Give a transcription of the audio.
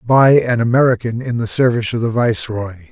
by an American in the service of the Viceroy.